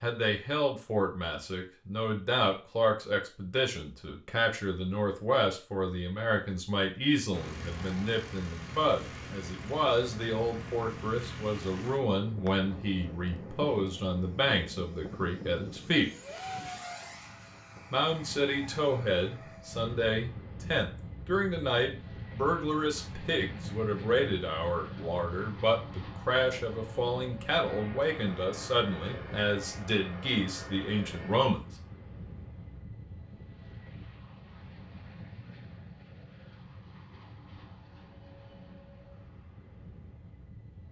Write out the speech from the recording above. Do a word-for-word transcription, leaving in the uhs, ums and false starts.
Had they held Fort Massac, no doubt Clark's expedition to capture the Northwest for the Americans might easily have been nipped in the bud. As it was, the old fortress was a ruin when he reposed on the banks of the creek at its feet. Mound City Towhead, Sunday, tenth. During the night, burglarious pigs would have raided our larder, but the crash of a falling kettle awakened us suddenly, as did geese the ancient Romans.